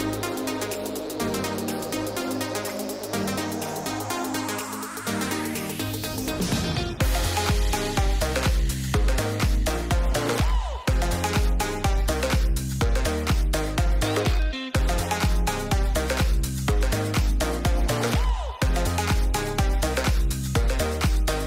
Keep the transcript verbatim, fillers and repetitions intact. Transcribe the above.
(no speech)